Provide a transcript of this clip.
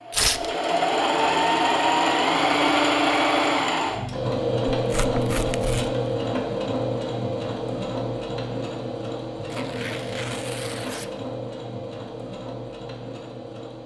(no speech)